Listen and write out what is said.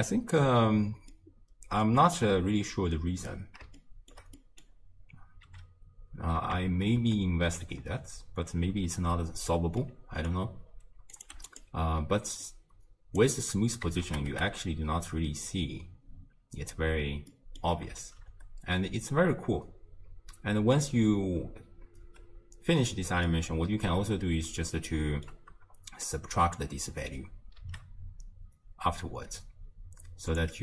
I think I'm not really sure the reason. I maybe investigate that, but maybe it's not solvable. I don't know. But with the smooth position, you actually do not really see it very obvious, and it's very cool. And once you finish this animation, what you can also do is just to subtract this value afterwards, so that